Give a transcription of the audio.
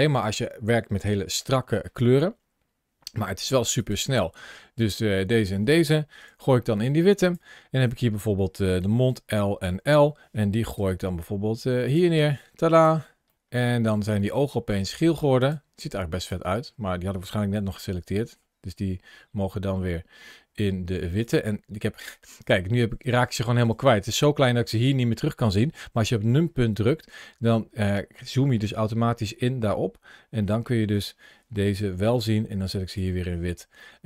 maar als je werkt met hele strakke kleuren. Maar het is wel super snel. Dus deze en deze gooi ik dan in die witte. En dan heb ik hier bijvoorbeeld de mond L en L. En die gooi ik dan bijvoorbeeld hier neer. Tada! En dan zijn die ogen opeens geel geworden. Het ziet er eigenlijk best vet uit. Maar die had ik waarschijnlijk net nog geselecteerd. Dus die mogen dan weer in de witte. En ik heb, kijk, nu raak ik ze gewoon helemaal kwijt. Het is zo klein dat ik ze hier niet meer terug kan zien. Maar als je op numpunt drukt, dan zoom je dus automatisch in daarop. En dan kun je dus deze wel zien. En dan zet ik ze hier weer in wit.